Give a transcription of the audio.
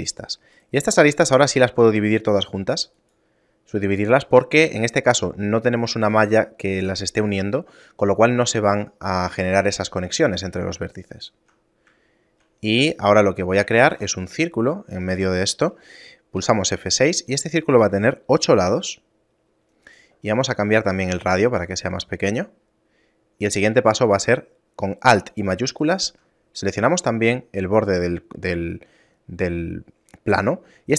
aristas. Y estas aristas ahora sí las puedo dividir todas juntas. Subdividirlas porque en este caso no tenemos una malla que las esté uniendo, con lo cual no se van a generar esas conexiones entre los vértices. Y ahora lo que voy a crear es un círculo en medio de esto. Pulsamos F6 y este círculo va a tener 8 lados. Y vamos a cambiar también el radio para que sea más pequeño. Y el siguiente paso va a ser con Alt y mayúsculas. Seleccionamos también el borde del plano y